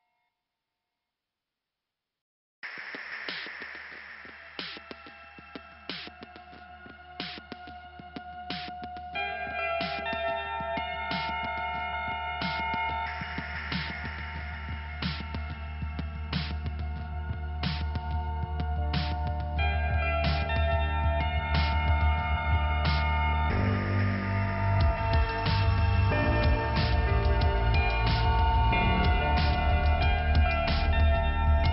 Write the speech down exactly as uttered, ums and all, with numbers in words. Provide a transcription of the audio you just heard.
(no speech)